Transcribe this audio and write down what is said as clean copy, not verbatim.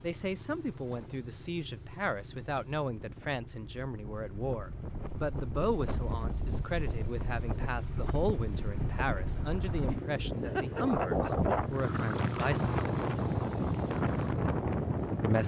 They say some people went through the siege of Paris without knowing that France and Germany were at war. But the bow whistle aunt is credited with having passed the whole winter in Paris under the impression that the Humbers were a kind of bicycle.